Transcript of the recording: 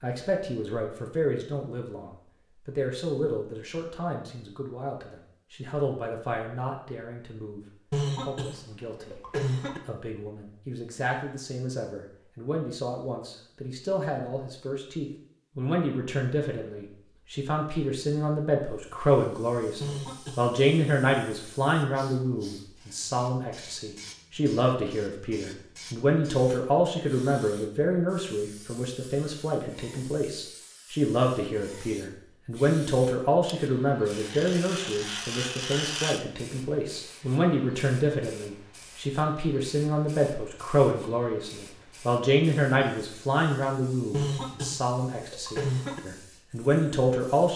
I expect he was right, for fairies don't live long, but they are so little that a short time seems a good while to them. She huddled by the fire, not daring to move, helpless and guilty. A big woman. He was exactly the same as ever, and Wendy saw at once that he still had all his first teeth. When Wendy returned diffidently, she found Peter sitting on the bedpost, crowing gloriously, while Jane in her nightie was flying round the room in solemn ecstasy. She loved to hear of Peter, and Wendy told her all she could remember of the very nursery from which the famous flight had taken place. She loved to hear of Peter, and Wendy told her all she could remember of the very nursery from which the famous flight had taken place. When Wendy returned diffidently, she found Peter sitting on the bedpost, crowing gloriously, while Jane in her nightie was flying round the room in solemn ecstasy. And Wendy told her all